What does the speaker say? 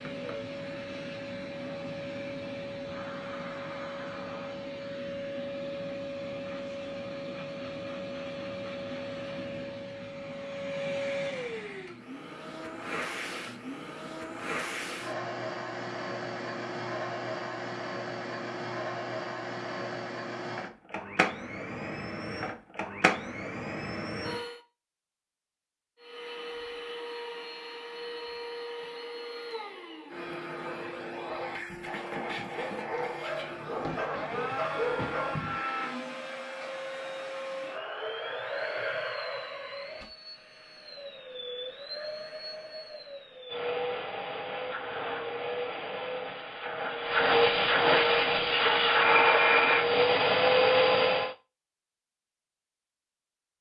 (no speech)